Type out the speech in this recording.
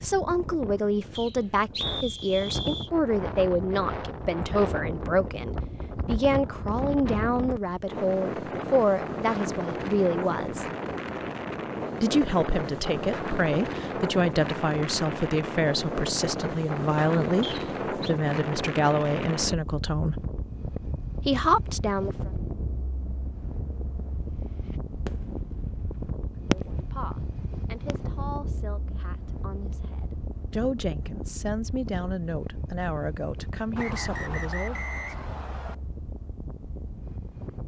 So Uncle Wiggily folded back his ears in order that they would not get bent over and broken, began crawling down the rabbit hole, for that is what it really was. Did you help him to take it, pray, that you identify yourself with the affair so persistently and violently? Demanded Mr. Galloway in a cynical tone. He hopped down the front with one paw, and his tall silk hat on his head. Joe Jenkins sends me down a note an hour ago to come here to supper with his old...